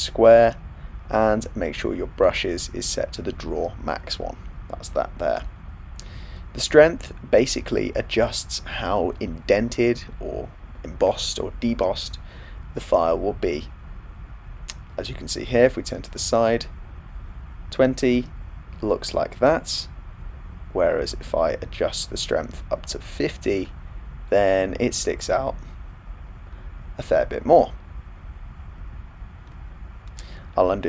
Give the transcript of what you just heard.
square, and make sure your brushes is set to the draw max one. That's that there. The strength basically adjusts how indented or embossed or debossed the file will be. As you can see here, if we turn to the side, 20 looks like that, whereas if I adjust the strength up to 50, then it sticks out a fair bit more. I'll undo